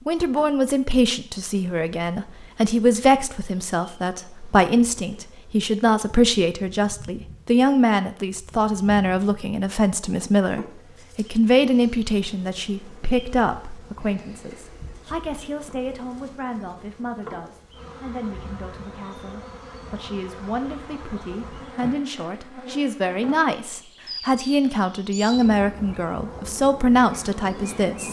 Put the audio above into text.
Winterbourne was impatient to see her again, and he was vexed with himself that, by instinct, he should not appreciate her justly. The young man, at least, thought his manner of looking an offence to Miss Miller. It conveyed an imputation that she picked up acquaintances. "I guess he'll stay at home with Randolph if Mother does, and then we can go to the castle. But she is wonderfully pretty, and in short, she is very nice." Had he encountered a young American girl of so pronounced a type as this,